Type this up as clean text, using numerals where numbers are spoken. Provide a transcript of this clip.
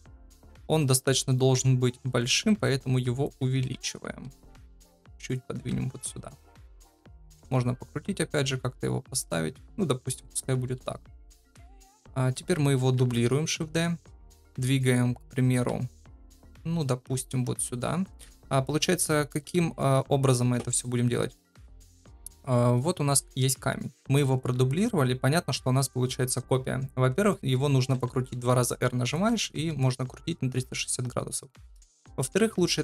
Он достаточно должен быть большим, поэтому его увеличиваем. Чуть подвинем вот сюда. Можно покрутить, опять же, как-то его поставить. Ну, допустим, пускай будет так. А теперь мы его дублируем, Shift-D. Двигаем, к примеру, ну, допустим, вот сюда. Получается, каким образом мы это все будем делать? Вот у нас есть камень. Мы его продублировали. Понятно, что у нас получается копия. Во-первых, его нужно покрутить 2 раза R нажимаешь, и можно крутить на 360 градусов. Во-вторых, лучше